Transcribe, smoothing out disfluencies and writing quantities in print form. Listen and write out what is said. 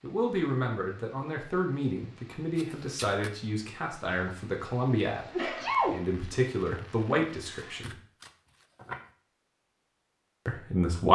It will be remembered that on their third meeting, the committee had decided to use cast iron for the Columbiad, and in particular, the white description. In this